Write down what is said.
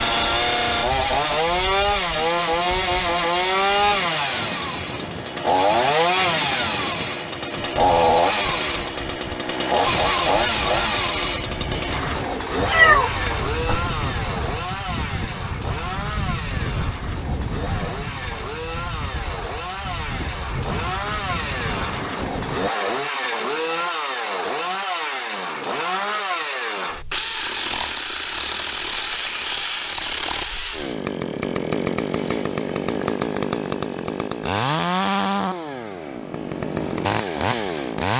(no speech)